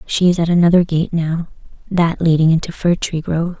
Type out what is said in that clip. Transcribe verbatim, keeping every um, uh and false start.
She is at another gate now, that leading into Fir Tree Grove.